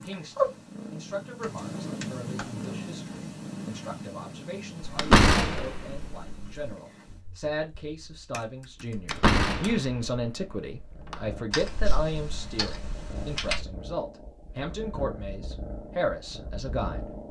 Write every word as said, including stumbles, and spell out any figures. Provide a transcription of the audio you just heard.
Kingston. Instructive remarks on early English history. Instructive observations on life and life in general. Sad case of Stuyvesant Junior Musings on antiquity. I forget that I am steering. Interesting result. Hampton Court Maze. Harris as a guide.